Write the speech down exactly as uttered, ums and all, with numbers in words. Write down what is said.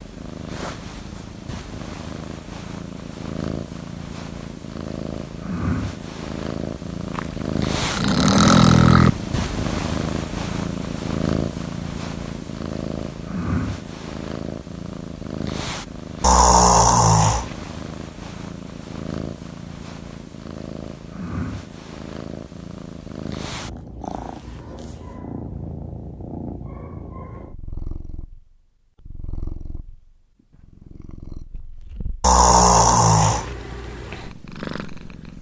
(no speech)